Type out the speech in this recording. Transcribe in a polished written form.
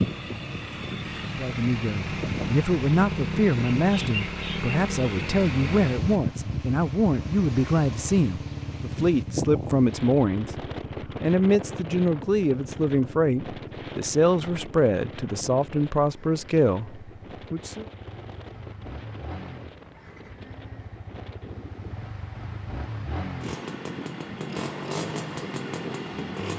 cried the negro, "and if it were not for fear of my master, perhaps I would tell you where at once, and I warrant you would be glad to see him." The fleet slipped from its moorings, and amidst the general glee of its living freight, the sails were spread to the soft and prosperous gale, which